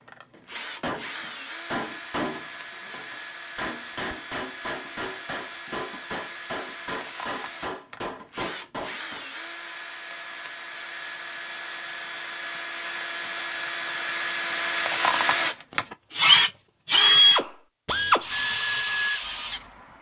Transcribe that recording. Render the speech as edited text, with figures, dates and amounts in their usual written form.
(no speech)